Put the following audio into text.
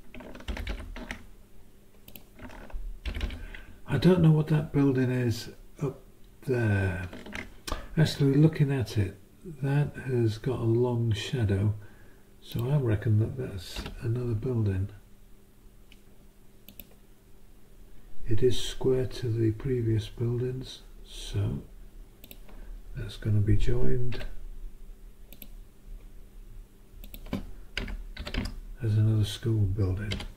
I don't know what that building is up there. Actually, looking at it, that has got a long shadow, so I reckon that that's another building. It is square to the previous buildings, so that's going to be joined as another school building.